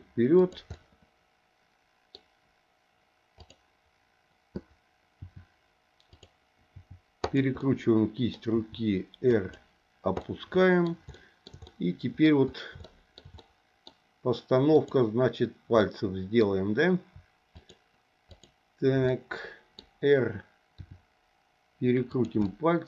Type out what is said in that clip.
вперед. Перекручиваем кисть руки R, опускаем. И теперь вот постановка, значит, пальцев сделаем, да? Так, R. Перекрутим пальцы.